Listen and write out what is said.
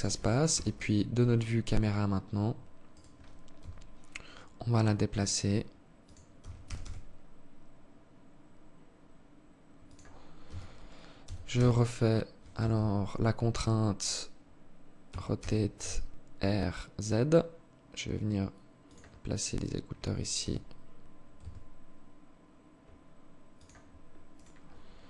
ça se passe. Et puis de notre vue caméra maintenant, on va la déplacer. Je refais alors la contrainte rotate RZ. Je vais venir placer les écouteurs ici.